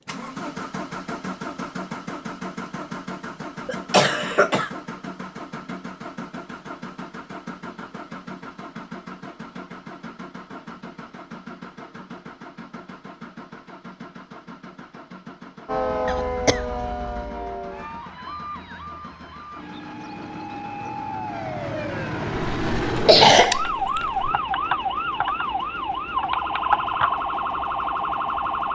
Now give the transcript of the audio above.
(no speech)